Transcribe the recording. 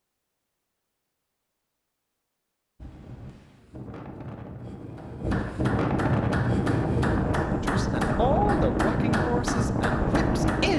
And all the rocking horses and whips in.